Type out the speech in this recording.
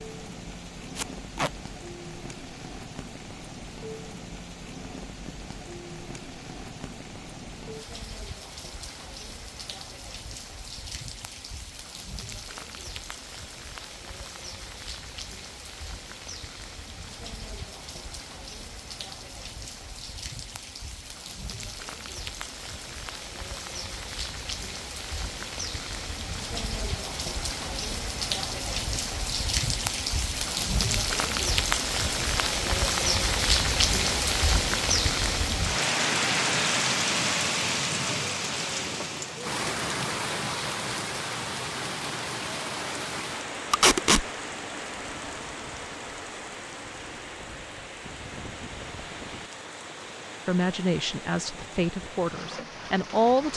Imagination as to the fate of porters, and all the